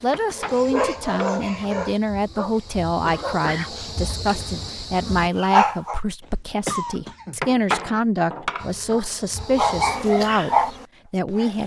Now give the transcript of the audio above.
"Let us go into town and have dinner at the hotel," I cried, disgusted at my lack of perspicacity. Skinner's conduct was so suspicious throughout that we had